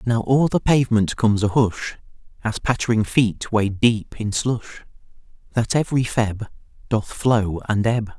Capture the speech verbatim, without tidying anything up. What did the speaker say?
Now o'er the pavement comes a hush, as pattering feet wade deep in slush, that every Feb doth flow and ebb.